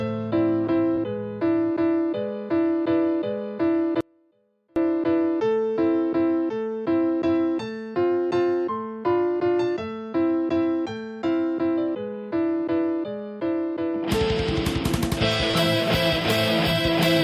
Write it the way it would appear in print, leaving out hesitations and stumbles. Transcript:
(no speech)